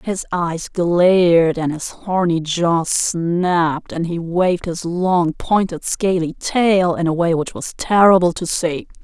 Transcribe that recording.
His eyes glared and his horny jaws snapped, and he waved his long, pointed, scaly tail in a way which was terrible to see.